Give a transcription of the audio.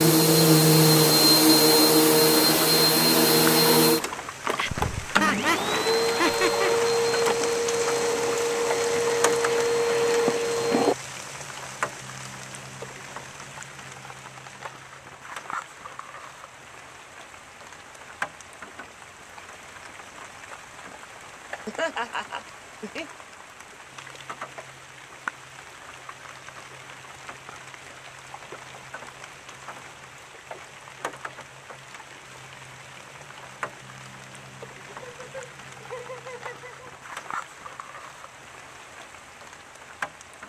(no speech)